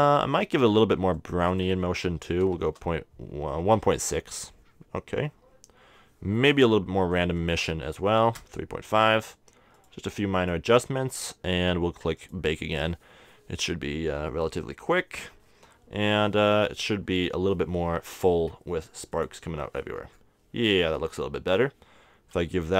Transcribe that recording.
I might give it a little bit more Brownian motion too. We'll go 1.6. Okay. Maybe a little bit more random emission as well. 3.5. Just a few minor adjustments, and we'll click bake again. It should be relatively quick, and it should be a little bit more full with sparks coming out everywhere. Yeah, that looks a little bit better. If I give that